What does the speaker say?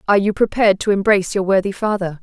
Are you prepared to embrace your worthy father?